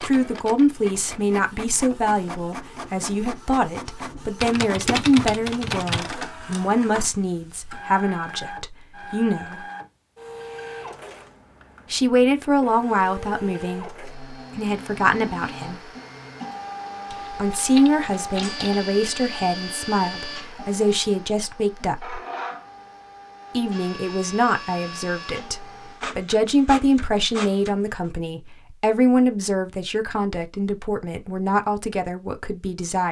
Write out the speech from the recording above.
True, the Golden Fleece may not be so valuable as you had thought it, but then there is nothing better in the world, and one must needs have an object, you know. She waited for a long while without moving, and had forgotten about him. On seeing her husband, Anna raised her head and smiled, as though she had just waked up. Evening it was not, I observed it, but judging by the impression made on the company, everyone observed that your conduct and deportment were not altogether what could be desired.